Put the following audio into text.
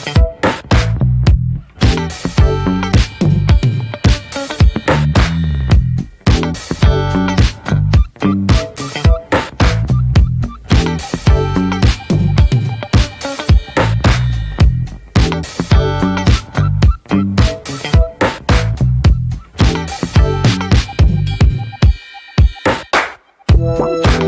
(no speech)